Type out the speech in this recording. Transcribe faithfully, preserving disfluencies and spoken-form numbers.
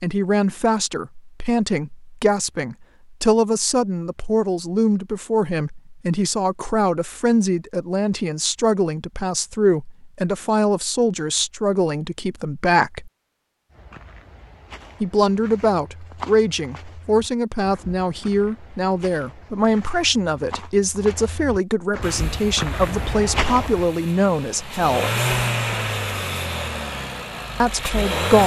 and he ran faster, panting, gasping, till of a sudden the portals loomed before him, and he saw a crowd of frenzied Atlanteans struggling to pass through, and a file of soldiers struggling to keep them back. He blundered about, raging, forcing a path now here, now there, but my impression of it is that it's a fairly good representation of the place popularly known as Hell. That's called Gaul.